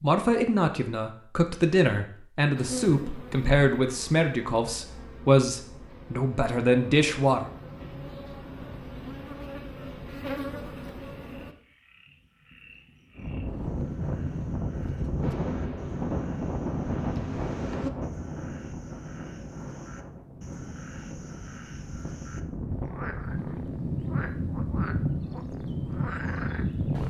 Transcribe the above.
Marfa Ignatievna cooked the dinner, and the soup, compared with Smerdykov's, was no better than dishwater.